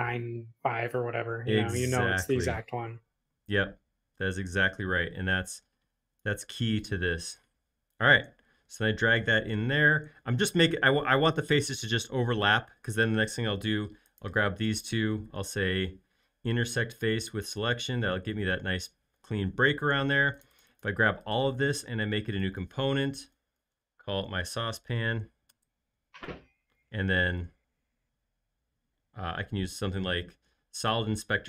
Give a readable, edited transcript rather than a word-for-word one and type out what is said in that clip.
9.5 or whatever. You know it's the exact one. Yep, that's exactly right, and that's key to this. All right, so I drag that in there. I'm just making. I want the faces to just overlap, because then the next thing I'll do, I'll grab these two. I'll say intersect face with selection. That'll give me that nice clean break around there. If I grab all of this and I make it a new component, call it my saucepan, and then I can use something like solid inspector